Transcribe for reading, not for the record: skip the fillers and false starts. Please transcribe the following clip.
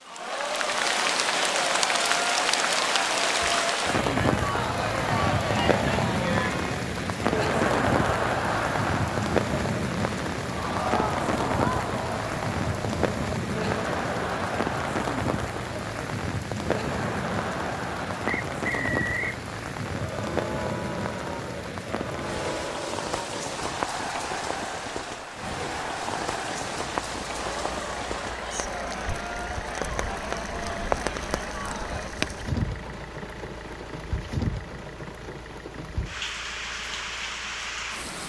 (no speech)